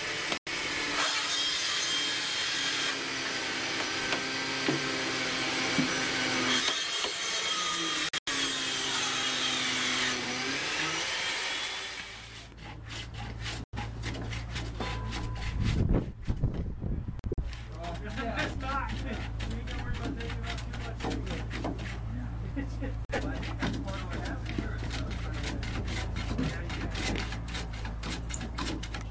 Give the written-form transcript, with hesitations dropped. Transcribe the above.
(no speech)